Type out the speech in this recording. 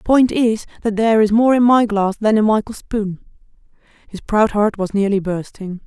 Point is that there is more in my glass than in Michael's spoon." His proud heart was nearly bursting.